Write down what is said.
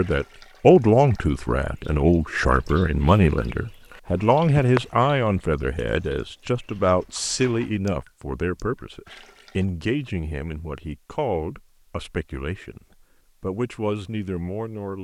that Old Longtooth Rat, an old sharper and moneylender, had long had his eye on Featherhead as just about silly enough for their purposes, engaging him in what he called a speculation, but which was neither more nor